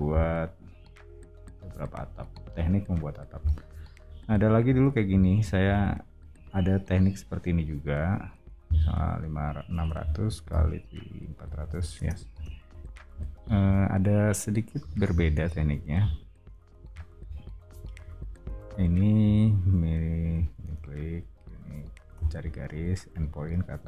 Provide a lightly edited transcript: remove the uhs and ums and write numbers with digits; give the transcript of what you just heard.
buat beberapa atap, teknik membuat atap. Ada lagi dulu kayak gini, saya ada teknik seperti ini juga, misalnya 600 kali 400 ya. Ada sedikit berbeda tekniknya. Ini klik, ini cari garis endpoint ke